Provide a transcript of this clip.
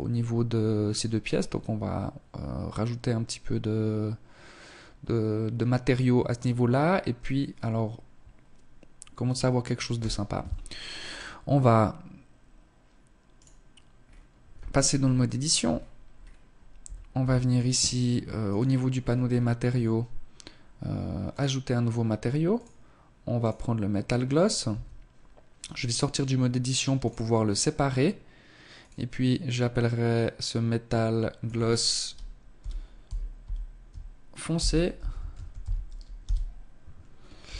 au niveau de ces 2 pièces. Donc on va rajouter un petit peu de matériaux à ce niveau-là. Et puis, alors, commencer à avoir quelque chose de sympa. On va passer dans le mode édition. On va venir ici au niveau du panneau des matériaux, ajouter un nouveau matériau. On va prendre le Metal Gloss. Je vais sortir du mode édition pour pouvoir le séparer. Et puis j'appellerai ce Metal Gloss foncé.